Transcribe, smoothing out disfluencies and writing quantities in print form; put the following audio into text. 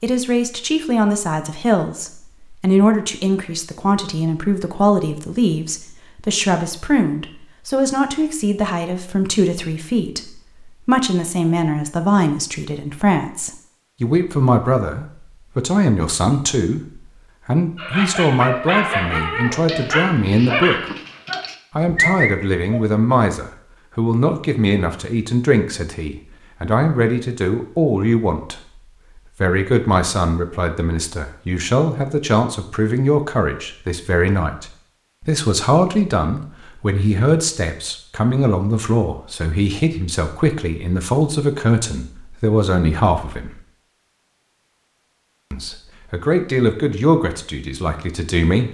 It is raised chiefly on the sides of hills, and in order to increase the quantity and improve the quality of the leaves, the shrub is pruned so as not to exceed the height of from 2 to 3 feet, much in the same manner as the vine is treated in France. You weep for my brother, but I am your son too, and he stole my bride from me and tried to drown me in the brook. I am tired of living with a miser who will not give me enough to eat and drink, said he, and I am ready to do all you want. Very good, my son, replied the minister. You shall have the chance of proving your courage this very night. This was hardly done when he heard steps coming along the floor, so he hid himself quickly in the folds of a curtain. There was only half of him. A great deal of good your gratitude is likely to do me,